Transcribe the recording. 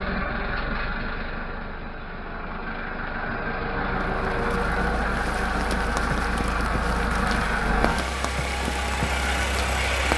(no speech)